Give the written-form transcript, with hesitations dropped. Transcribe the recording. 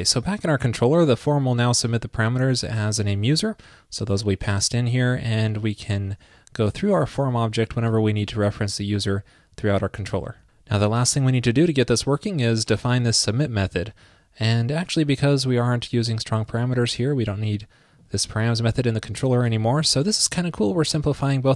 So back in our controller, the form will now submit the parameters as a named user. So those will be passed in here, and we can go through our form object whenever we need to reference the user throughout our controller. Now the last thing we need to do to get this working is define this submit method. And actually, because we aren't using strong parameters here, we don't need this params method in the controller anymore. So this is kind of cool. We're simplifying both